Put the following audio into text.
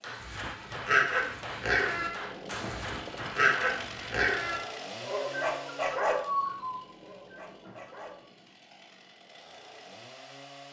(no speech)